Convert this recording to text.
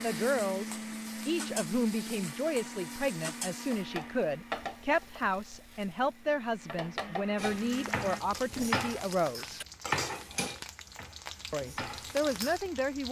The girls, each of whom became joyously pregnant as soon as she could, kept house and helped their husbands whenever need or opportunity arose. There was nothing there he